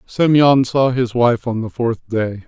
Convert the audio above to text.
Semyon saw his wife on the 4th day.